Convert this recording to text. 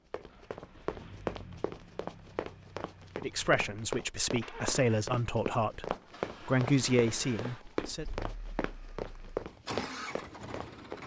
Expressions which bespeak a sailor's untaught heart. Grangousier, seeing, said...